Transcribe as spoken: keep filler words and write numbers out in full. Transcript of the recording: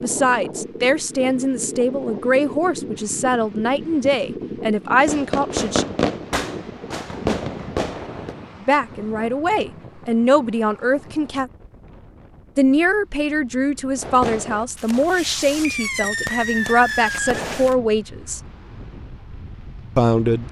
Besides, there stands in the stable a grey horse which is saddled night and day, and if Eisenkopf should sh back and ride away, and nobody on earth can catch. The nearer Peter drew to his father's house, the more ashamed he felt at having brought back such poor wages. Founded